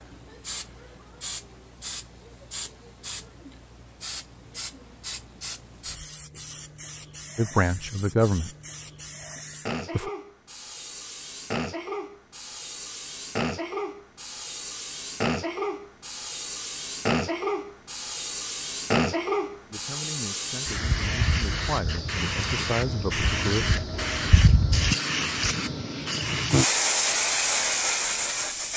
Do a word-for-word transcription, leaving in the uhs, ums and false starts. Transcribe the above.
branch of the government. Determining the extent of information required for the exercise of a particular function.